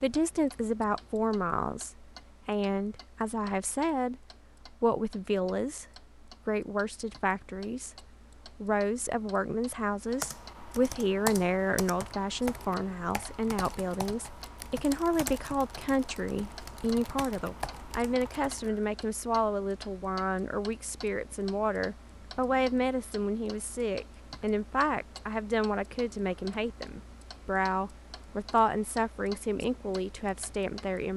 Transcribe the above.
The distance is about 4 miles, and, as I have said, what with villas, great worsted factories, rows of workmen's houses, with here and there an old-fashioned farmhouse and outbuildings, it can hardly be called country any part of it. I've been accustomed to make him swallow a little wine or weak spirits and water, by way of medicine when he was sick, and in fact, I have done what I could to make him hate them. Brow, where thought and suffering seem equally to have stamped their